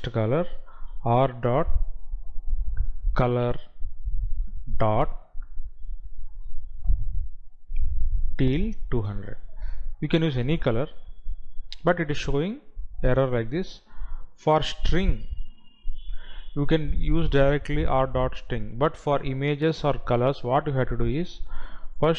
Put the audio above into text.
color r dot color dot teal 200. You can use any color, but it is showing error like this. For string you can use directly r dot string, but for images or colors what you have to do is first